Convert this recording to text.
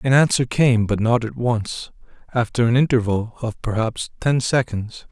An answer came, but not at once. After an interval of perhaps 10 seconds,